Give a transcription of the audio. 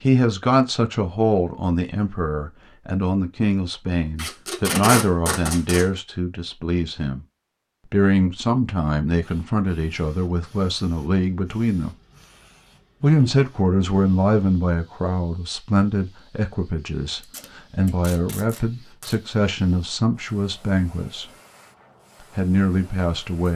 He has got such a hold on the emperor and on the king of Spain that neither of them dares to displease him. During some time they confronted each other with less than a league between them. William's headquarters were enlivened by a crowd of splendid equipages and by a rapid succession of sumptuous banquets had nearly passed away.